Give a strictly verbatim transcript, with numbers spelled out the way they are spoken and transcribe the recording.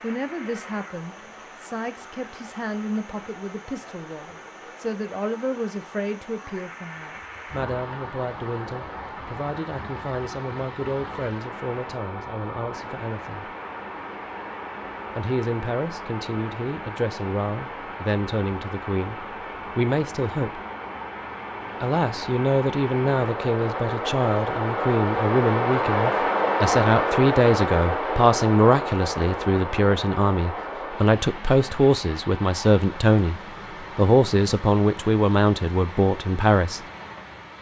Whenever this happened, Sikes kept his hand in the pocket where the pistol was, so that Oliver was afraid to appeal for help. "Madam," replied De Winter, "provided I can find some of my good old friends of former times, I will answer for anything." "And he is in Paris?" continued he, addressing Raoul, then turning to the queen. "We may still hope." "Alas! you know that even now the king is but a child, and the queen a woman weak enough." "I set out three days ago, passing miraculously through the Puritan army, and I took post horses with my servant Tony. The horses upon which we were mounted were bought in Paris."